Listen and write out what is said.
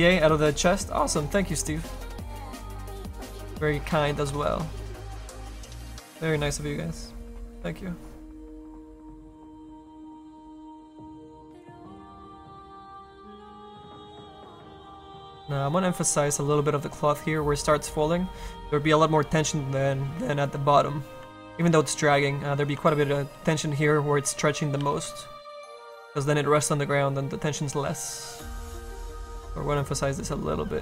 Yay, out of the chest. Awesome, thank you, Steve. Very kind as well. Very nice of you guys. Thank you. Now I'm gonna emphasize a little bit of the cloth here where it starts falling. There'll be a lot more tension than at the bottom. Even though it's dragging, there'll be quite a bit of tension here where it's stretching the most. Because then it rests on the ground and the tension's less. So we're gonna emphasize this a little bit.